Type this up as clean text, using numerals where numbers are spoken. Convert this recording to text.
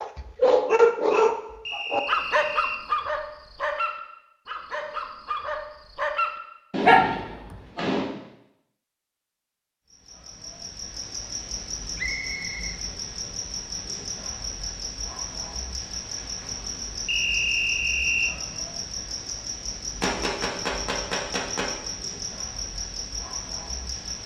(no speech)